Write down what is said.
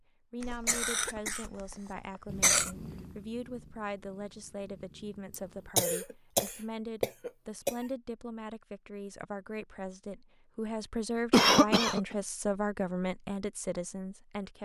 Renominated President Wilson by acclamation, reviewed with pride the legislative achievements of the party, and commended the splendid diplomatic victories of our great president, who has preserved the vital interests of our government and its citizens, and kept